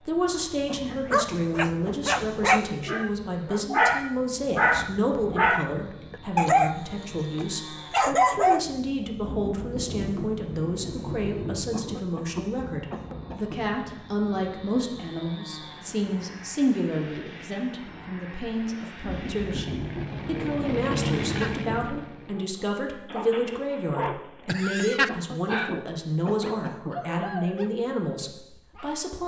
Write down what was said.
There was a stage in her history when religious representation was by Byzantine mosaics, noble in colour, having an architectural use, but curious indeed to behold from the standpoint of those who crave a sensitive emotional record. The cat, unlike most animals, seems singularly exempt from the pains of parturition. The curly masters looked about him and discovered the village graveyard, and made it as wonderful as Noah's Ark or Adam naming the animals, by supplying